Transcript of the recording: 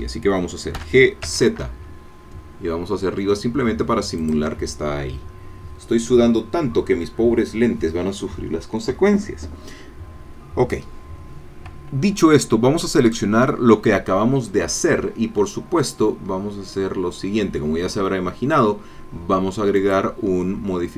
Así que vamos a hacer GZ. Y vamos hacia arriba simplemente para simular que está ahí. Estoy sudando tanto que mis pobres lentes van a sufrir las consecuencias. Ok. Dicho esto, vamos a seleccionar lo que acabamos de hacer. Y por supuesto, vamos a hacer lo siguiente. Como ya se habrá imaginado, vamos a agregar un modificador